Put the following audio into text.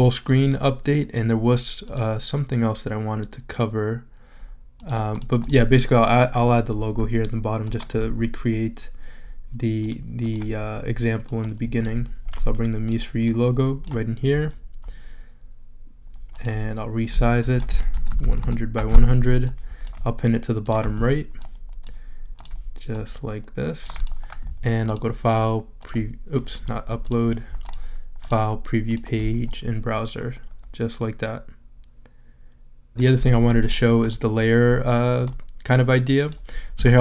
full screen update, and there was something else that I wanted to cover. But yeah, basically I'll add the logo here at the bottom just to recreate the example in the beginning. So I'll bring the Mies for You logo right in here, and I'll resize it 100 by 100. I'll pin it to the bottom right, just like this, and I'll go to File, not Upload, File, Preview Page in Browser, just like that. The other thing I wanted to show is the layer kind of idea. So here